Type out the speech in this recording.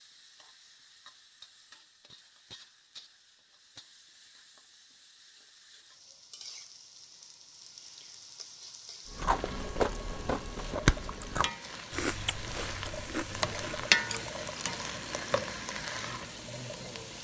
(no speech)